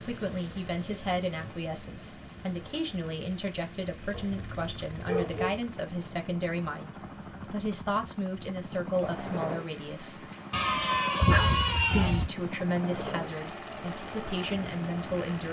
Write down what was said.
Frequently he bent his head in acquiescence, and occasionally interjected a pertinent question under the guidance of his secondary mind. But his thoughts moved in a circle of smaller radius. Doomed to a tremendous hazard, anticipation and mental endurance